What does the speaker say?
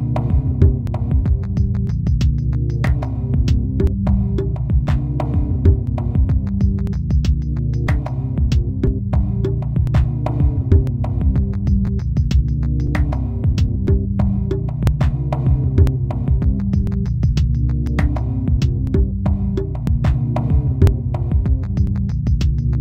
(no speech)